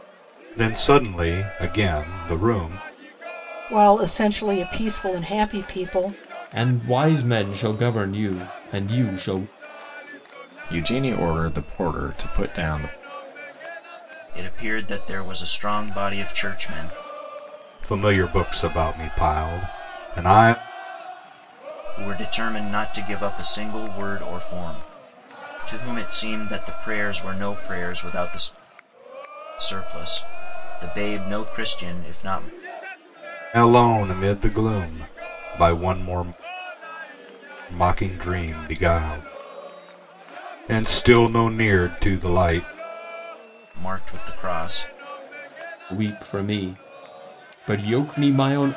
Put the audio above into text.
Then suddenly, again, the room, while essentially a peaceful and happy people, and wise men shall govern you, and you shall... Eugenie ordered the porter to put down the... It appeared that there was a strong body of churchmen. Familiar books about me piled, and I... who were determined not to give up a single word or form, to whom it seemed that the prayers were no prayers without the surplice, the babe no Christian if not... Alone amid the gloom, by one more mocking dream beguiled, and still no neared to the light, marked with the cross. Weep for me, but yoke me my own